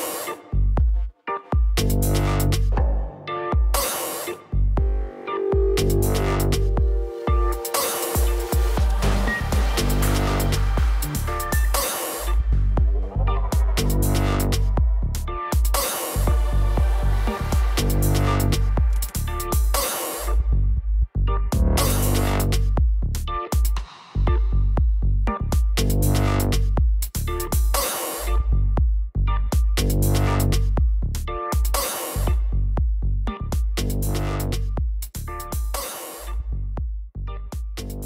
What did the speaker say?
(no speech)